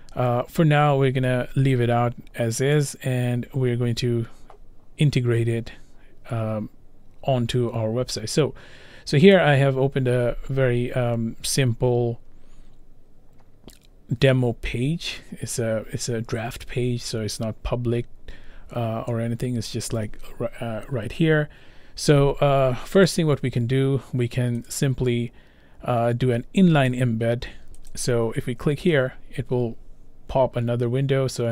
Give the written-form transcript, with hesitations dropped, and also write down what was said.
For now, we're going to leave it out as is, and we're going to integrate it onto our website. So here I have opened a very simple demo page. It's a draft page, so it's not public or anything. It's just like right here. So first thing what we can do, we can simply do an inline embed. So if we click here, it will pop another window. So